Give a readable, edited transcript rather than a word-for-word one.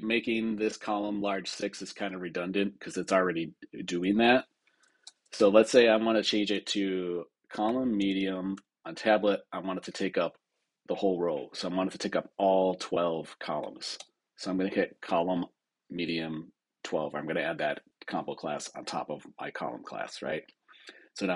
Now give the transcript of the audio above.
making this column large 6 is kind of redundant because it's already doing that. So let's say I want to change it to column medium on tablet. I want it to take up the whole row. So I want it to take up all 12 columns. So I'm going to hit column medium 12. I'm going to add that compo class on top of my column class, right?